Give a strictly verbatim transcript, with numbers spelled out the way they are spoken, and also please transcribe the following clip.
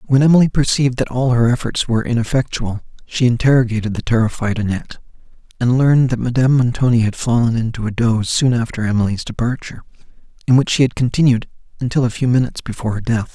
When Emily perceived that all her efforts were ineffectual, she interrogated the terrified Annette, and learned that Madame Montoni had fallen into a doze soon after Emily's departure, in which she had continued until a few minutes before her death.